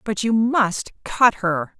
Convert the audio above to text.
But you must cut her.